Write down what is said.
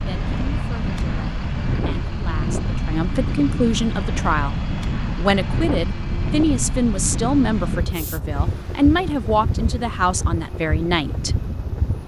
Then came further delay, and at last the triumphant conclusion of the trial. When acquitted, Phineas Finn was still member for Tankerville and might have walked into the house on that very night.